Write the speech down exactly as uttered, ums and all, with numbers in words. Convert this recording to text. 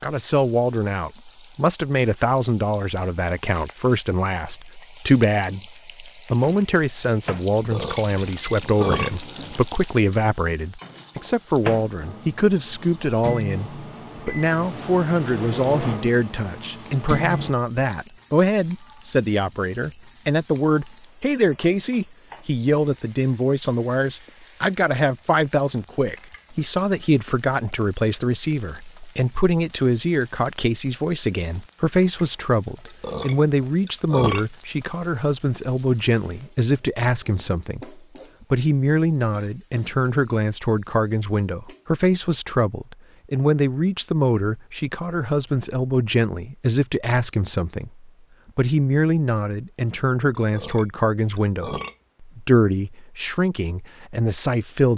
Gotta sell Waldron out. Must have made a thousand dollars out of that account, first and last. Too bad. A momentary sense of Waldron's calamity swept over him, but quickly evaporated. Except for Waldron, he could have scooped it all in. But now four hundred was all he dared touch, and perhaps not that. "Go ahead," said the operator, and at the word, "Hey there, Casey," he yelled at the dim voice on the wires, "I've got to have five thousand quick." He saw that he had forgotten to replace the receiver, and putting it to his ear caught Casey's voice again. Her face was troubled, and when they reached the motor, she caught her husband's elbow gently, as if to ask him something. But he merely nodded and turned her glance toward Cargan's window. Her face was troubled, and when they reached the motor, she caught her husband's elbow gently, as if to ask him something. But he merely nodded and turned her glance toward Cargan's window. Dirty, shrinking, and the sight filled